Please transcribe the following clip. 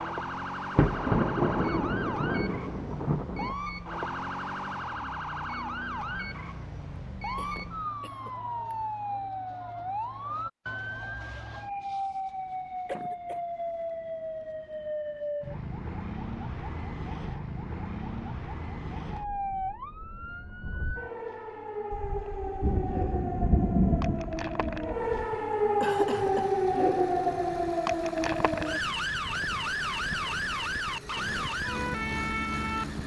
(no speech)